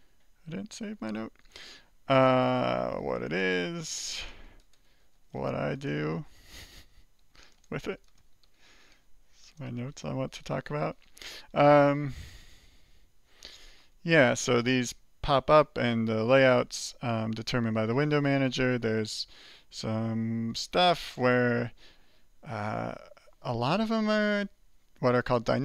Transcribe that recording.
I didn't save my note. What it is, what I do with it. So my notes on what to talk about. Yeah, so these pop up and the layouts determined by the window manager. There's some stuff where a lot of them are what are called dynamic